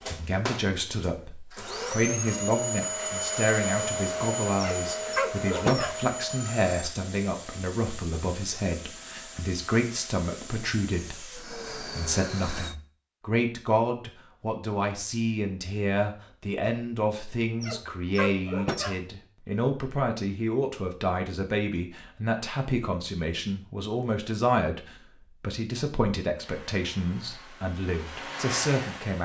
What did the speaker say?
Gamble Joe stood up, craning his long neck and staring out of his goggle eyes, with his rough flaxen hair standing up in a ruffle above his head, and his great stomach protruded, and said nothing. "Great God, what do I see and hear? The end of things created." In all propriety he ought to have died as a baby, and that happy consummation was almost desired, but he disappointed expectations and lived. A servant came